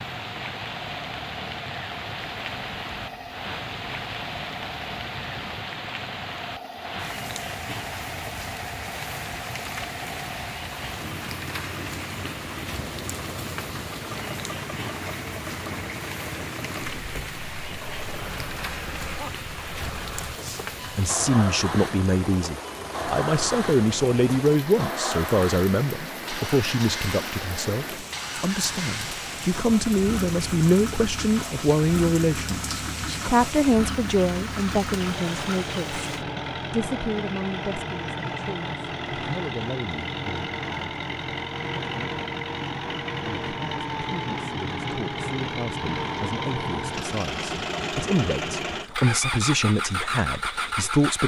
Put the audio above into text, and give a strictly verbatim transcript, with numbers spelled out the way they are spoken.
And sin should not be made easy. I myself only saw Lady Rose once, so far as I remember, before she misconducted herself. Understand, if you come to me, there must be no question of worrying your relations. She clapped her hands for joy and beckoning him to make haste, disappeared among the vestments and trees. Tell the lady. As an atheist besides. At any rate, on the supposition that he had, his thoughts